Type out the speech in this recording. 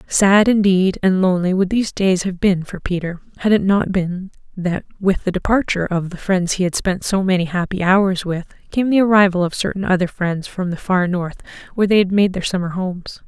Sad indeed and lonely would these days have been for Peter, had it not been that with the departure of the friends he had spent so many happy hours with, came the arrival of certain other friends from the far north, where they had made their summer homes.